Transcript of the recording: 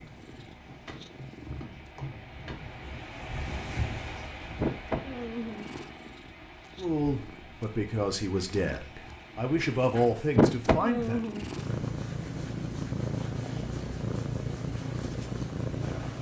But because he was dead. I wish above all things to find them.